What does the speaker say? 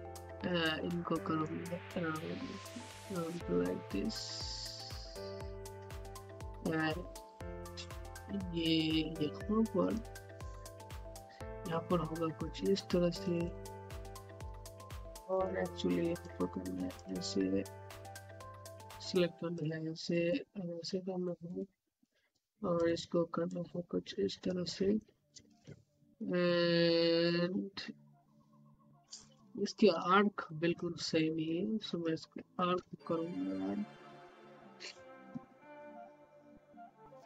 इनको करूँगा like this। ये यहाँ पर होगा कुछ इस तरह से, और एक्चुअली इसको करना है ऐसे, सिलेक्ट करना है ऐसे करना है, और इसको करना है कुछ इस तरह से। एंड इसकी आर्क बिल्कुल सही नहीं है, सो मैं इसको आर्क करूँगा।